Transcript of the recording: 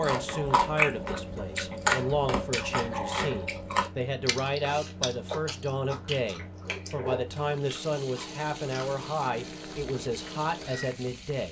Lawrence soon tired of this place and longed for a change of scene. They had to ride out by the first dawn of day, for by the time the sun was half an hour high, it was as hot as at midday.